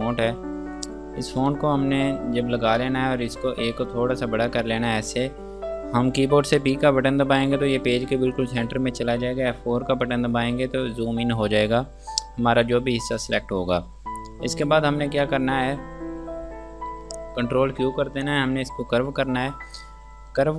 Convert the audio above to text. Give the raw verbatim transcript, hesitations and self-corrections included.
Font है, इस font को हमने जब लगा लेना है और इसको ए को थोड़ा सा बड़ा कर लेना है। ऐसे हम कीबोर्ड से पी का बटन दबाएंगे तो ये पेज के बिल्कुल सेंटर में चला जाएगा। एफ फोर का बटन दबाएंगे तो जूम इन हो जाएगा हमारा जो भी हिस्सा सेलेक्ट होगा। इसके बाद हमने क्या करना है, कंट्रोल क्यू कर देना है, हमने इसको कर्व करना है। कर्व